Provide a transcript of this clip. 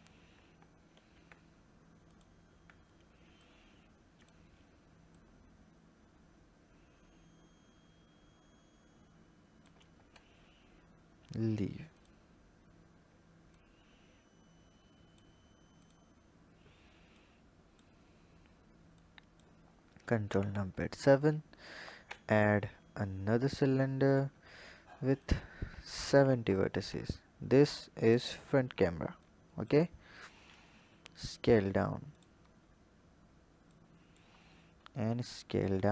Leave. Control numpad 7. Add another cylinder with 70 vertices. This is front camera. Okay. Scale down and scale down.